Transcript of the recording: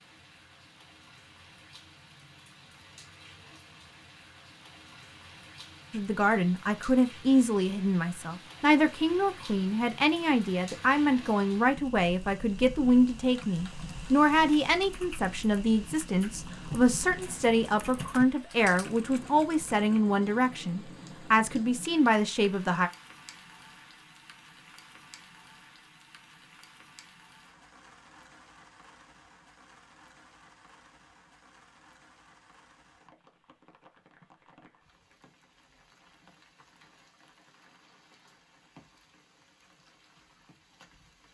The garden, I could have easily hidden myself. Neither king nor queen had any idea that I meant going right away if I could get the wind to take me, nor had he any conception of the existence of a certain steady upper current of air which was always setting in one direction, as could be seen by the shape of the high.